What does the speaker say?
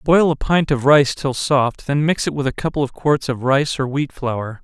Boil a pint of rice till soft, then mix it with a couple of quarts of rice or wheat flour.